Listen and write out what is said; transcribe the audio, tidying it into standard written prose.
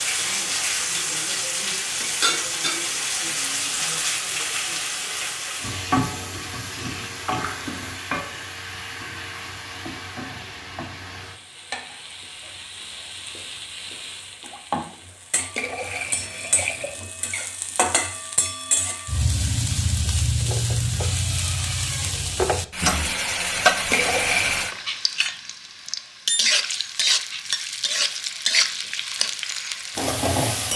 (no speech)